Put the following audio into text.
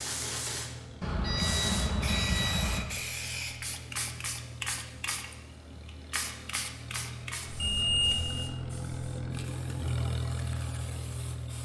(no speech)